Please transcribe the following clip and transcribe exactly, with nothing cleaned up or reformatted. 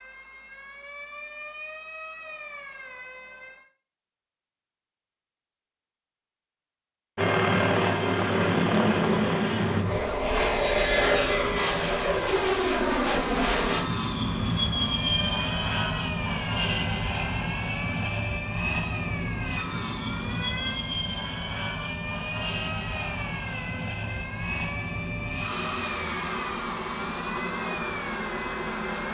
(no speech)